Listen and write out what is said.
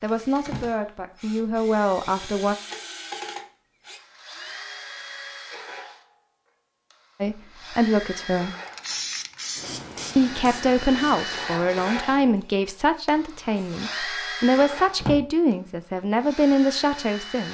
There was not a bird but knew her well after what and look at her. He kept open house for a long time and gave such entertainment, and there were such gay doings as have never been in the chateau since.